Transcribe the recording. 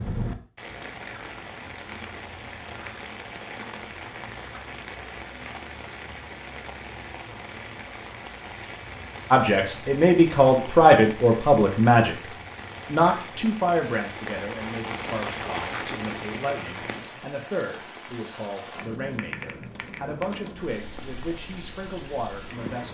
Objects, it may be called private or public magic. Knock 2 firebrands together and make a spark fly to imitate lightning, and a third, who was called the Rainmaker, had a bunch of twigs with which he sprinkled water from a vessel